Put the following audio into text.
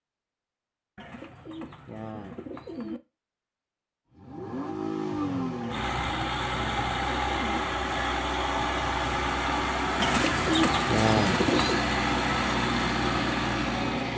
Yan. Yan.